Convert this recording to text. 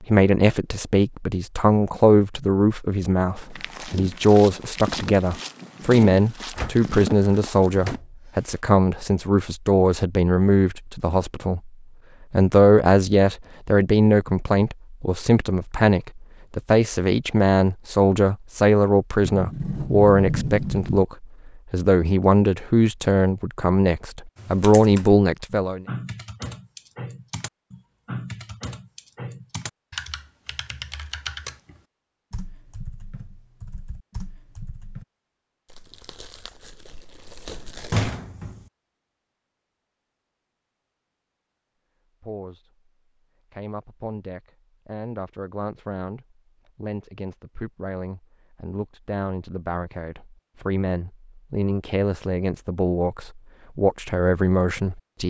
He made an effort to speak, but his tongue clove to the roof of his mouth, and his jaws stuck together. 3 men, 2 prisoners and a soldier, had succumbed since Rufus Dawes had been removed to the hospital. And though, as yet, there had been no complaint or symptom of panic, the face of each man, soldier, sailor or prisoner wore an expectant look, as though he wondered whose turn would come next. A brawny, bull-necked fellow paused, came up upon deck, and, after a glance round, leant against the poop railing and looked down into the barricade. 3 men, leaning carelessly against the bulwarks, watched her every motion.